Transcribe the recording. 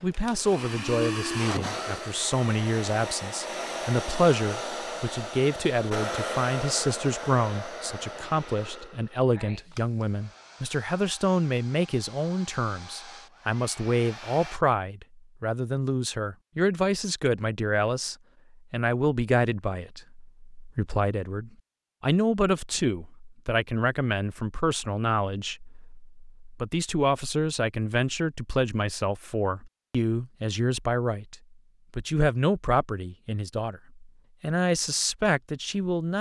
We pass over the joy of this meeting after so many years' absence, and the pleasure which it gave to Edward to find his sisters grown such accomplished and elegant young women. Mr. Heatherstone may make his own terms. I must waive all pride rather than lose her. Your advice is good, my dear Alice, and I will be guided by it, replied Edward. I know but of 2 that I can recommend from personal knowledge, but these 2 officers I can venture to pledge myself for you as yours by right. But you have no property in his daughter, and I suspect that she will not